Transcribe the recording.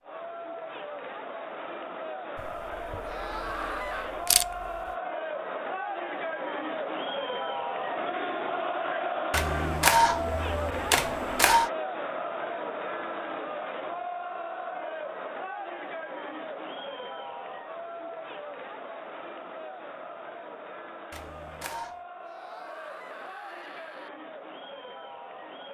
(no speech)